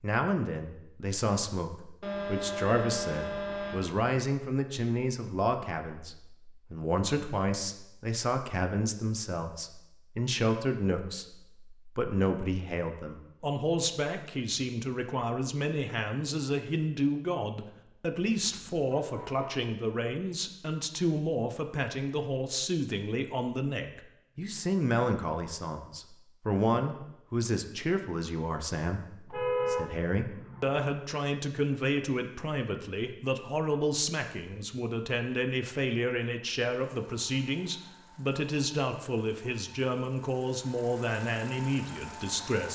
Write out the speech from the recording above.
Now and then they saw smoke, which Jarvis said was rising from the chimneys of log cabins, and once or twice they saw cabins themselves, in sheltered nooks, but nobody hailed them. On horseback he seemed to require as many hands as a Hindu god, at least 4 for clutching the reins, and 2 more for patting the horse soothingly on the neck. You sing melancholy songs, for one who is as cheerful as you are, Sam, said Harry. I had tried to convey to it privately that horrible smackings would attend any failure in its share of the proceedings, but it is doubtful if his German caused more than an immediate distress.